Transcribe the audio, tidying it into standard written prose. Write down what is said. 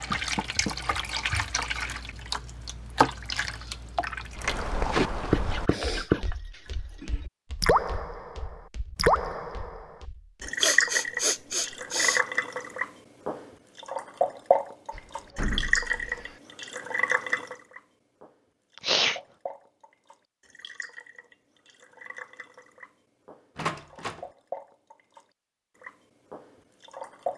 (no speech)